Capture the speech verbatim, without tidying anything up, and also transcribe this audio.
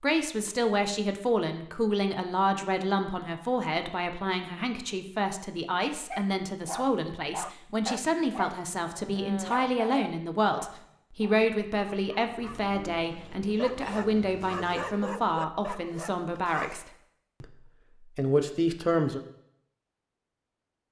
Grace was still where she had fallen, cooling a large red lump on her forehead by applying her handkerchief first to the ice and then to the swollen place, when she suddenly felt herself to be entirely alone in the world. He rode with Beverly every fair day, and he looked at her window by night from afar off in the sombre barracks. In which these terms